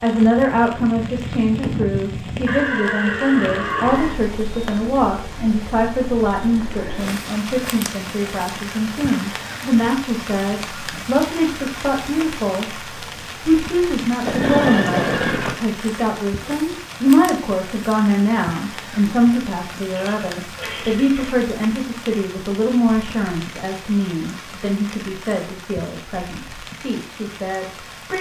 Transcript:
As another outcome of this change improved, he visited on Sundays all the churches within a walk and deciphered the Latin inscriptions on 15th century brasses and tunes. The master said, "Love makes the spot beautiful. Who chooses not to dwell in love? Has he got wisdom?" He might, of course, have gone there now, in some capacity or other, but he preferred to enter the city with a little more assurance as to means than he could be said to feel at present. "Peace," he said.